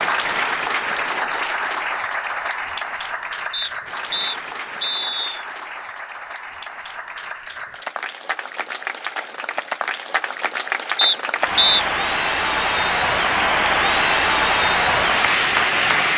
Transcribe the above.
(no speech)